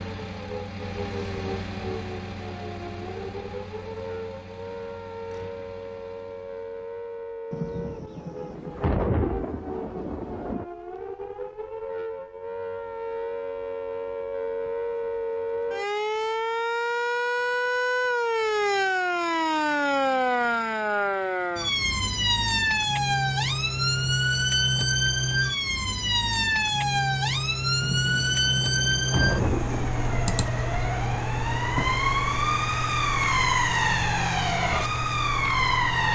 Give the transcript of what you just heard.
(no speech)